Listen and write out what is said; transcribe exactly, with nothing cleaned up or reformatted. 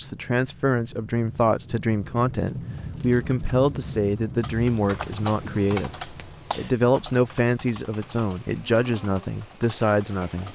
the transference of dream thoughts to dream content, we are compelled to say that the dream work is not creative. It develops no fancies of its own, it judges nothing, decides nothing,